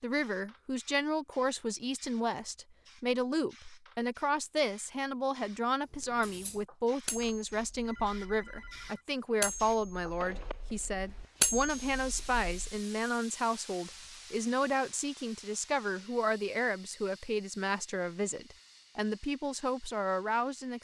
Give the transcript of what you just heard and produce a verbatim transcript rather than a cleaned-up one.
The river, whose general course was east and west, made a loop, and across this Hannibal had drawn up his army with both wings resting upon the river. "I think we are followed, my lord," he said. "One of Hanno's spies in Manon's household is no doubt seeking to discover who are the Arabs who have paid his master a visit, and the people's hopes are aroused and